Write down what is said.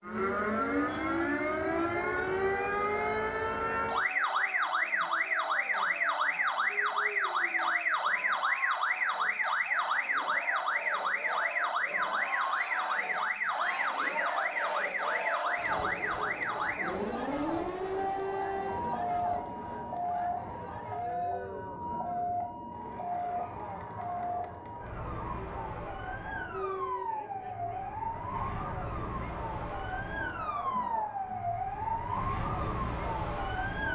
(no speech)